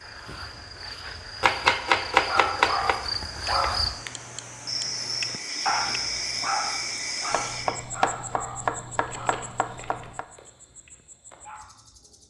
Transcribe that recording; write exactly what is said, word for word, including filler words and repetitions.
(no speech)